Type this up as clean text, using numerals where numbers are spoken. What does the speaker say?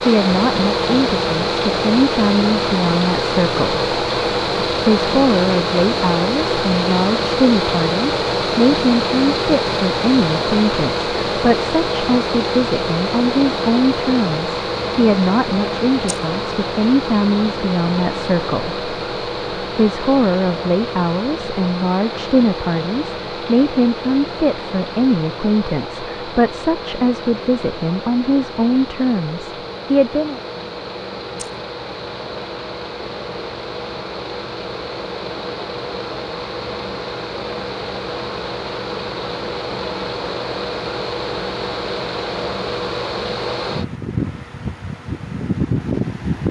He had not met intercourse with any families beyond that circle. His horror of late hours and large dinner parties made him unfit for any acquaintance but such as would visit him on his own terms. He had not much intercourse with any families beyond that circle. His horror of late hours and large dinner parties made him unfit for any acquaintance but such as would visit him on his own terms. He had been